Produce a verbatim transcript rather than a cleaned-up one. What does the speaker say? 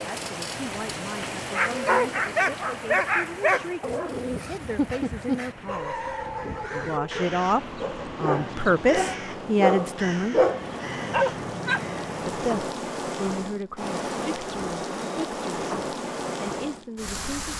Actually, two white mice after one day shriek and hid their faces in their paws. Wash it off on purpose, he added sternly. But then, Jamie heard a cry of victory, victory, and instantly the princess